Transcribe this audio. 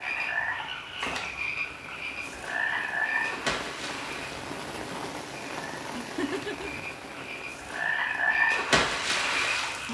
(no speech)